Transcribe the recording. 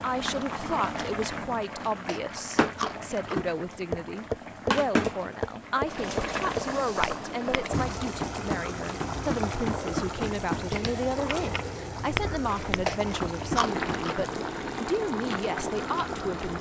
"I should have thought it was quite obvious," said Udo with dignity. "Well, Coronel, I think perhaps you are right and that it's my duty to marry her. 7 princes who came about it only the other day. I sent them off on adventures of some kind, but dear me, yes, they ought to have been